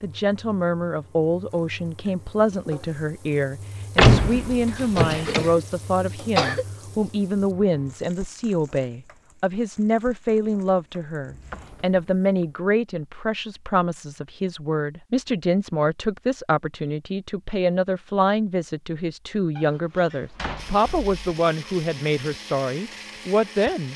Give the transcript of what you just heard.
The gentle murmur of old ocean came pleasantly to her ear, and sweetly in her mind arose the thought of him whom even the winds and the sea obey, of his never-failing love to her, and of the many great and precious promises of his word. Mr. Dinsmore took this opportunity to pay another flying visit to his two younger brothers. Papa was the one who had made her sorry. What then?